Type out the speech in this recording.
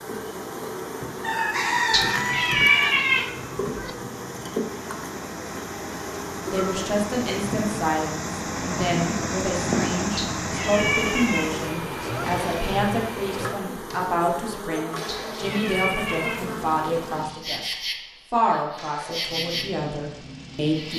There was just an instant's silence. Then, with a strange, slow-clicking motion, as a panther freaks when about to spring, Jimmie Dale projected his body across the desk, far across it toward the other, made